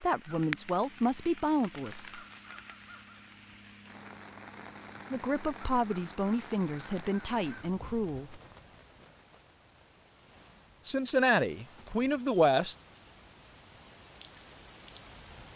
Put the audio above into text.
That woman's wealth must be boundless. The grip of poverty's bony fingers had been tight and cruel. Cincinnati, Queen of the West,